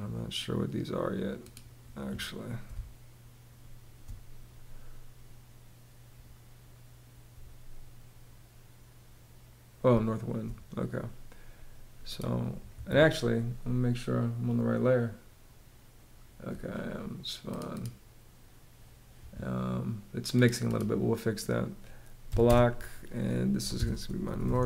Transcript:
I'm not sure what these are yet, actually. Oh, north wind. Okay. So, and actually, I'm gonna make sure I'm on the right layer. Okay, I am. It's fine. It's mixing a little bit. We'll fix that. Black, and this is going to be my north.